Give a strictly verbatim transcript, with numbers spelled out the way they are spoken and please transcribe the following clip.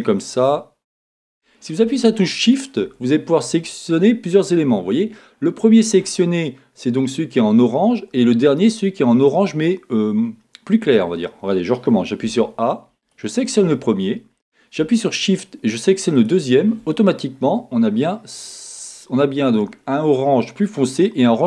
comme ça. Si vous appuyez sur la touche Shift, vous allez pouvoir sélectionner plusieurs éléments. Vous voyez, le premier sélectionné, c'est donc celui qui est en orange, et le dernier, celui qui est en orange, mais euh, plus clair, on va dire. Regardez, je recommence. J'appuie sur A, je sélectionne le premier, j'appuie sur Shift et je sélectionne le deuxième. Automatiquement, on a bien, on a bien donc un orange plus foncé et un orange